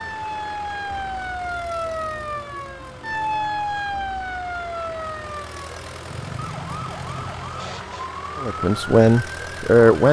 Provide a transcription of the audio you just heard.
Eloquence when